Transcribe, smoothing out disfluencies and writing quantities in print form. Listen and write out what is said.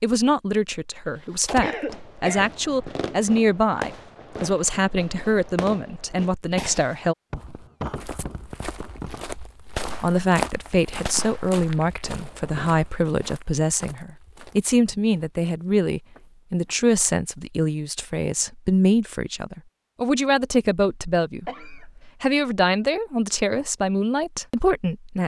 It was not literature to her, it was fact, as actual, as nearby, as what was happening to her at the moment, and what the next hour held. On the fact that fate had so early marked him for the high privilege of possessing her, it seemed to mean that they had really, in the truest sense of the ill-used phrase, been made for each other. Or would you rather take a boat to Bellevue? Have you ever dined there, on the terrace, by moonlight? Important, now.